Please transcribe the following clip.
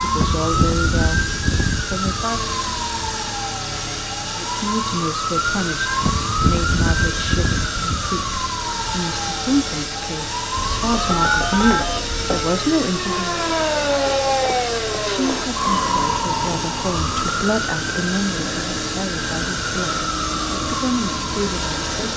Disorder, come back. Mutineers were punished, made Margaret ship and creep, and Mr. Clinton's case, as far as Margaret knew, there was no interview. She had employed her brother Holmes to blot out the memory he had carried by his blood, but the government treated her as